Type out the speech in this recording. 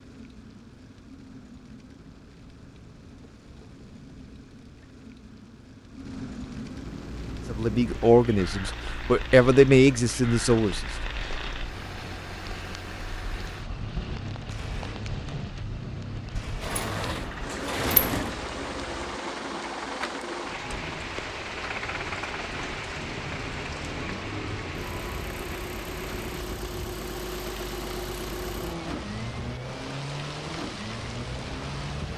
Of living organisms wherever they may exist in the solar system.